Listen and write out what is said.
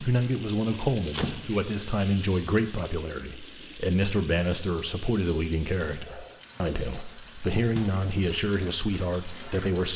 Nugget was one of Coleman's, who at this time enjoyed great popularity, and Mr. Bannister supported the leading character behind him. But hearing none, he assured his sweetheart that they were